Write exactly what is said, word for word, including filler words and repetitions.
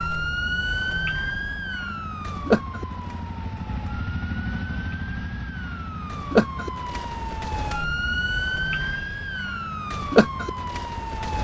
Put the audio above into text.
(no speech)